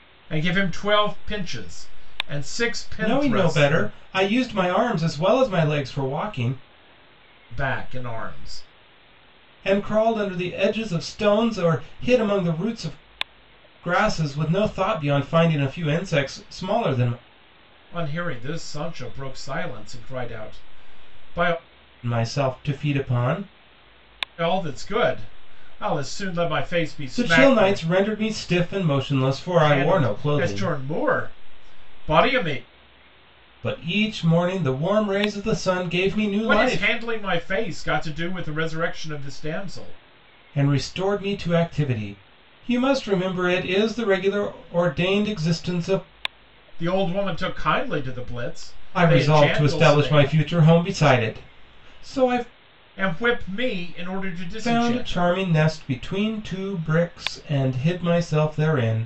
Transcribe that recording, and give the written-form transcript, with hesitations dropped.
and give him 12 pinches and 6 pin thrusts. Knowing no better, I used my arms as well as my legs for walking. Back and arms. And crawled under the edges of stones or hid among the roots of grasses with no thought beyond finding a few insects smaller than... On hearing this, Sancho broke silence and cried out, "By myself to feed upon all that's good, I'll as soon let my face be smacked." The chill nights rendered me stiff and motionless, for I wore no clothing. Has turned more body of me. But each morning the warm rays of the sun gave me new life. What has handling my face got to do with the resurrection of this damsel? And restored me to activity. You must remember it is the regular ordained existence of... The old woman took kindly to the blitz. I resolved to establish my future home beside it. So I... And whipped me in order to disenchant. Found a charming nest between 2 bricks and hid myself therein.